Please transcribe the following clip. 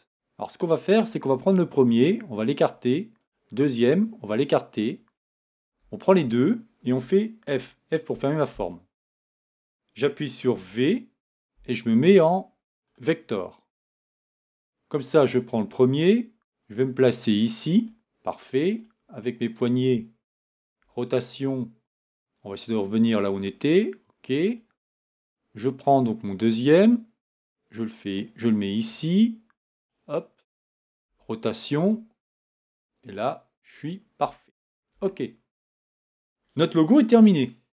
Alors ce qu'on va faire, c'est qu'on va prendre le premier, on va l'écarter, deuxième, on va l'écarter, on prend les deux et on fait F, F pour fermer ma forme. J'appuie sur V et je me mets en vector. Comme ça, je prends le premier, je vais me placer ici, parfait, avec mes poignées, rotation, on va essayer de revenir là où on était, ok. Je prends donc mon deuxième, je le mets ici, hop, rotation, et là, je suis parfait. Ok. Notre logo est terminé.